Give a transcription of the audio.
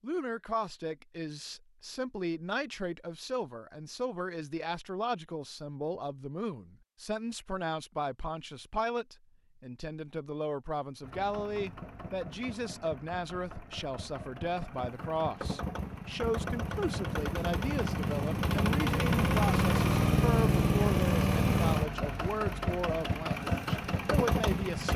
Lunar caustic is simply nitrate of silver, and silver is the astrological symbol of the moon. Sentence pronounced by Pontius Pilate, intendant of the lower province of Galilee, that Jesus of Nazareth shall suffer death by the cross, shows conclusively that ideas develop and reasoning processes occur before there is any knowledge of words or of language, though it may be assumed